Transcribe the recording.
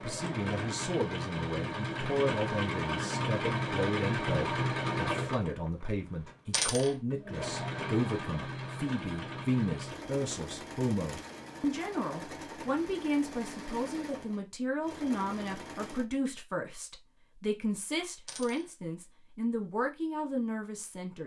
perceiving that his sword was in the way, he tore it off angrily, scattered blade and belt, and flung it on the pavement. He called Nicholas, Overcome, Phoebe, Venus, Ursus, Homo. In general, one begins by supposing that the material phenomena are produced first. They consist, for instance, in the working of the nervous center.